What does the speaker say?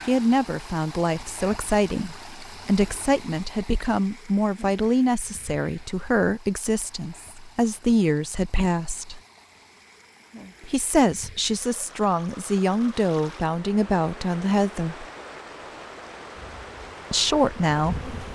He had never found life so exciting, and excitement had become more vitally necessary to her existence as the years had passed. He says she's as strong as a young doe bounding about on the heather. Short now,